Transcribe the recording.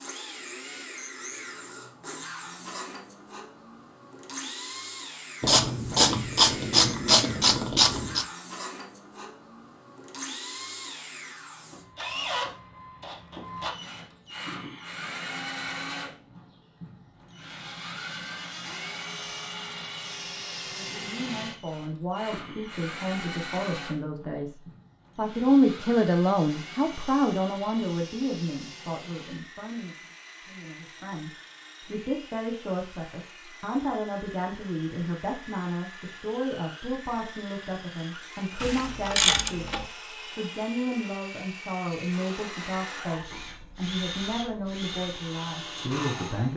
With new nightfall and wild creatures haunted the forest in those days. If I could only kill it alone, how proud Onawandah would be of me, thought Reuben, burning with the opinion of his friend. With this very short preface, Aunt Eleanor began to read in her best manner the story of Bill Barton Looked Up at Him and Could Not Doubt His Truth. Her genuine love and sorrow ennobled the dark face, and he had never known the boy to lie. She was the banker.